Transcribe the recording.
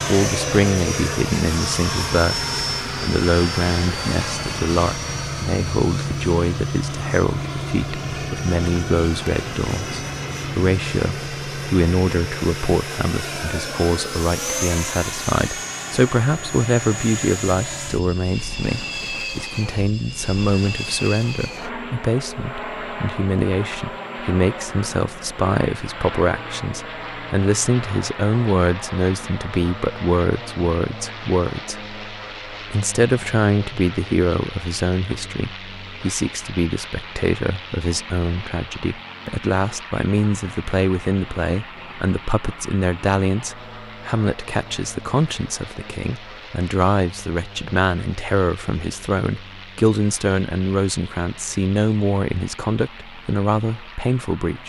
All the spring may be hidden in the single birth, and the low-ground nest of the lark may hold the joy that is to herald the feet of many rose-red dawns. Horatio, who in order to report Hamlet and his cause a right to be unsatisfied, so perhaps whatever beauty of life still remains to me is contained in some moment of surrender, abasement, and humiliation. He makes himself the spy of his proper actions, and listening to his own words knows them to be but words, words, words. Instead of trying to be the hero of his own history, he seeks to be the spectator of his own tragedy. At last, by means of the play within the play, and the puppets in their dalliance, Hamlet catches the conscience of the king, and drives the wretched man in terror from his throne. Guildenstern and Rosencrantz see no more in his conduct than a rather painful breach